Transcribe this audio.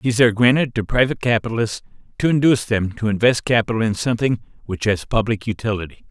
These are granted to private capitalists to induce them to invest capital in something which has public utility.